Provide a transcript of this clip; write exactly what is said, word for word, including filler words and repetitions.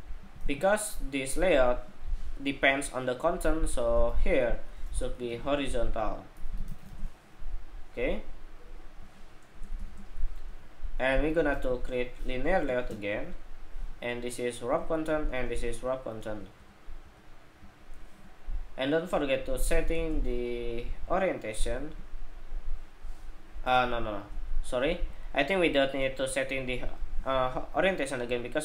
because this layout depends on the content, so here should be horizontal. Okay, and we're gonna to create linear layout again, and this is wrap content and this is wrap content. And don't forget to setting the orientation. Uh, no, no, no, sorry. I think we don't need to setting the uh, orientation again because